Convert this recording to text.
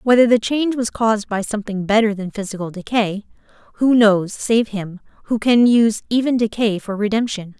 Whether the change was caused by something better than physical decay, who knows save him who can use even decay for redemption?